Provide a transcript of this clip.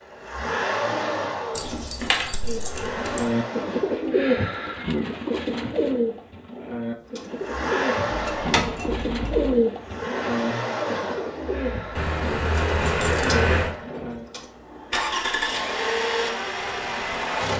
(no speech)